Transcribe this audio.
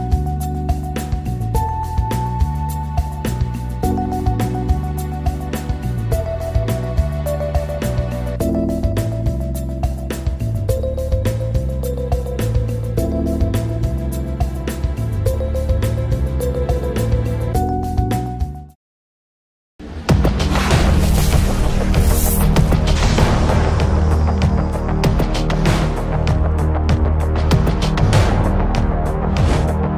(no speech)